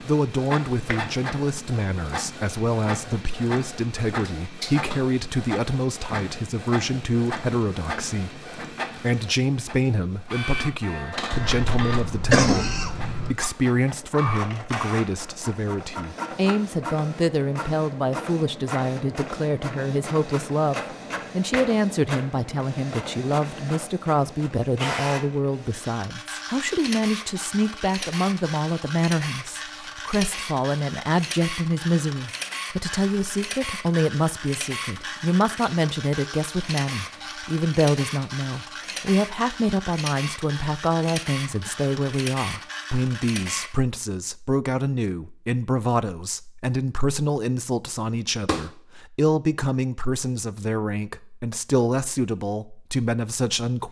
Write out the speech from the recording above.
Though adorned with the gentlest manners, as well as the purest integrity, he carried to the utmost height his aversion to heterodoxy. And James Bainham, in particular, the gentleman of the Temple, experienced from him the greatest severity. Ames had gone thither impelled by a foolish desire to declare to her his hopeless love, and she had answered him by telling him that she loved Mr. Crosby better than all the world besides. How should he manage to sneak back among them all at the manor house, crestfallen and abject in his misery? But to tell you a secret? Only it must be a secret. You must not mention it at Guestwick Manor. Even Belle does not know. We have half made up our minds to unpack all our things and stay where we are. When these princes broke out anew, in bravados, and in personal insults on each other, ill-becoming persons of their rank, and still less suitable to men of such